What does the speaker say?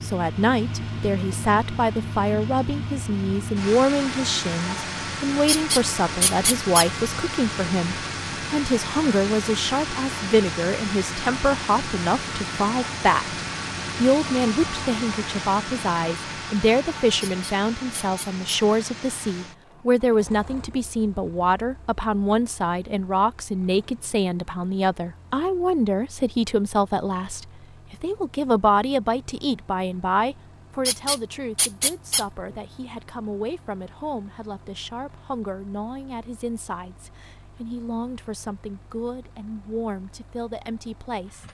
So at night, there he sat by the fire, rubbing his knees and warming his shins, and waiting for supper that his wife was cooking for him. And his hunger was as sharp as vinegar, and his temper hot enough to fry fat. The old man whipped the handkerchief off his eyes, and there the fisherman found himself on the shores of the sea, where there was nothing to be seen but water upon one side and rocks and naked sand upon the other. "I wonder," said he to himself at last, "if they will give a body a bite to eat by and by." For to tell the truth, the good supper that he had come away from at home had left a sharp hunger gnawing at his insides, and he longed for something good and warm to fill the empty place.